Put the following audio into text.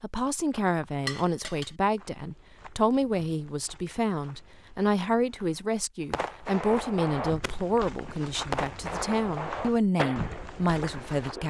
A passing caravan on its way to Baghdad told me where he was to be found, and I hurried to his rescue and brought him in a deplorable condition back to the town. Your name, my little feathered cat.